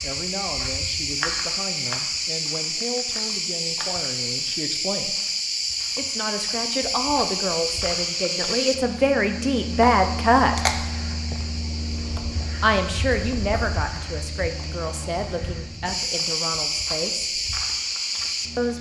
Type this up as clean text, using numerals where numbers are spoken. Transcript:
Every now and then she would look behind them, and when Hale turned again inquiringly, she explained. It's not a scratch at all, the girl said indignantly. It's a very deep, bad cut. I am sure you never got into a scrape, the girl said, looking up into Ronald's face. Those